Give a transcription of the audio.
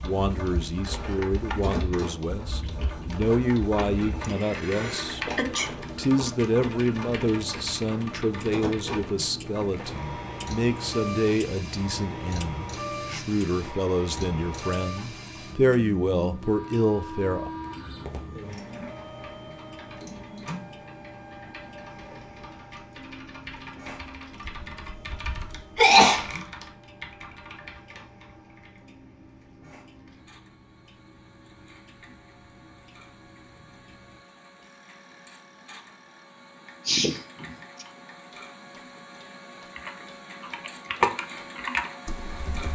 Wanderers eastward, wanderers west, know you why you cannot rest? 'Tis that every mother's son travails with a skeleton. Make some day a decent end, shrewder fellows than your friend. Fare you well, for ill fare I.